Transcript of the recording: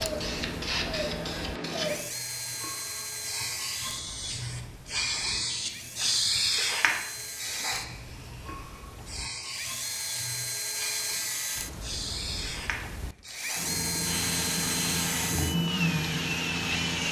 (no speech)